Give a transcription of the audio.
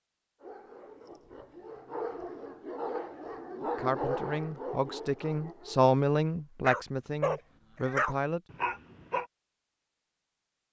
Carpentering, hog sticking, sawmilling, blacksmithing, river pilot.